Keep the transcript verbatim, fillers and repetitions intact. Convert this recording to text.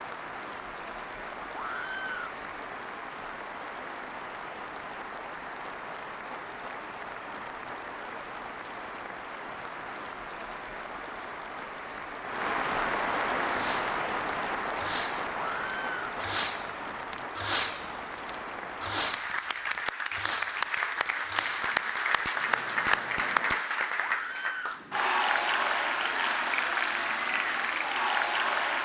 (no speech)